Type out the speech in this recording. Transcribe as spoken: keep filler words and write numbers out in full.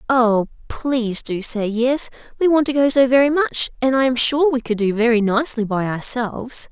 Oh, please do say yes. We want to go so very much, and I am sure we could do very nicely by ourselves.